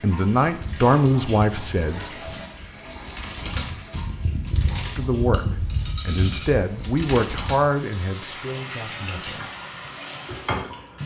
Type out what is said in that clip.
In the night, Dharmu's wife said, "To the work," and instead, we worked hard and have still got nothing.